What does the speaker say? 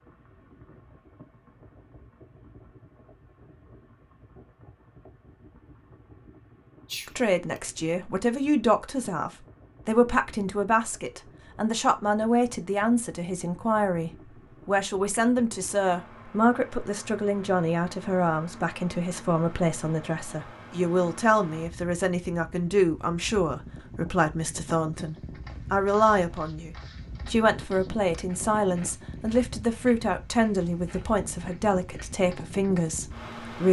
Trade next year, whatever you doctors have. They were packed into a basket, and the shopman awaited the answer to his inquiry. Where shall we send them to, sir? Margaret put the struggling Johnny out of her arms back into his former place on the dresser. You will tell me if there is anything I can do, I'm sure, replied Mr. Thornton. I rely upon you. She went for a plate in silence and lifted the fruit out tenderly with the points of her delicate taper fingers.